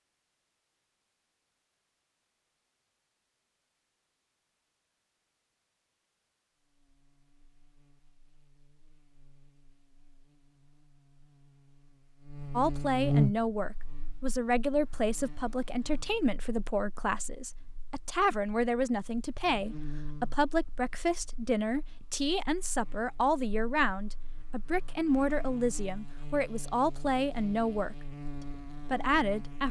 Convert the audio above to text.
All play and no work was a regular place of public entertainment for the poorer classes, a tavern where there was nothing to pay, a public breakfast, dinner, tea, and supper all the year round, a brick-and-mortar Elysium where it was all play and no work. But added,